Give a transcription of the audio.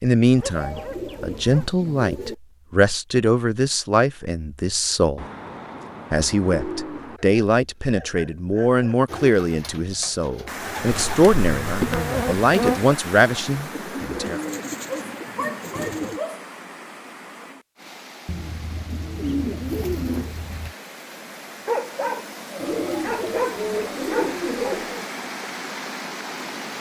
In the meantime, a gentle light rested over this life and this soul. As he wept, daylight penetrated more and more clearly into his soul. An extraordinary light, a light at once ravishing and terrible.